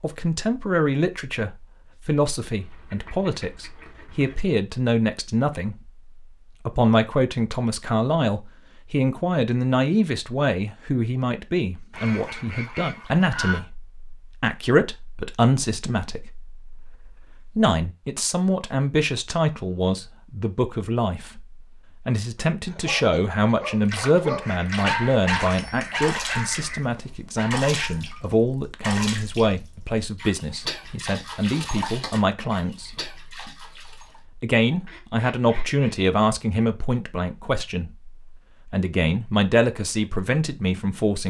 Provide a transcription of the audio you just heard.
Of contemporary literature, philosophy, and politics, he appeared to know next to nothing. Upon my quoting Thomas Carlyle, he inquired in the naivest way who he might be and what he had done. Anatomy. Accurate, but unsystematic. 9. Its somewhat ambitious title was The Book of Life, and it attempted to show how much an observant man might learn by an accurate and systematic examination of all that came in his way. A place of business, he said, and these people are my clients. Again, I had an opportunity of asking him a point-blank question, and again my delicacy prevented me from forcing